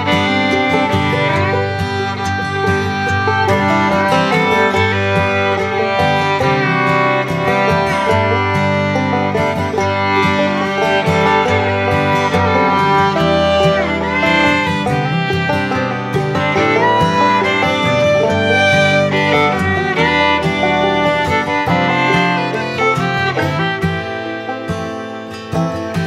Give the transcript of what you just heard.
(no speech)